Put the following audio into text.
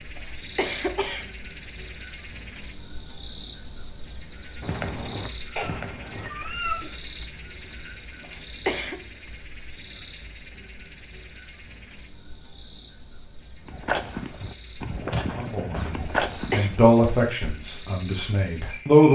Dull affections undismayed. Though